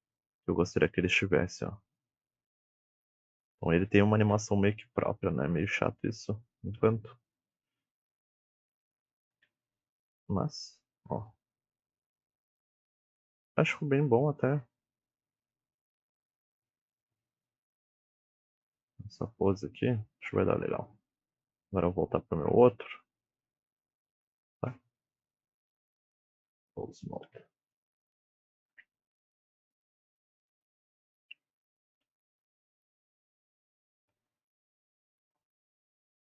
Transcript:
que eu gostaria que ele estivesse, ó. Então ele tem uma animação meio que própria, né? Meio chato isso, um tanto. Mas, ó. Acho bem bom até. Essa pose aqui, acho que vai dar legal. Agora eu vou voltar para o meu outro. Tá? Pose mode.